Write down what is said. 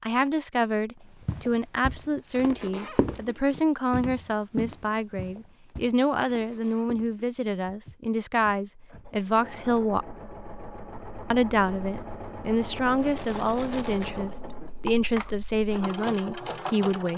I have discovered to an absolute certainty that the person calling herself Miss Bygrave is no other than the woman who visited us in disguise at Vauxhall Walk. Not a doubt of it. In the strongest of all of his interest, the interest of saving his money, he would wait.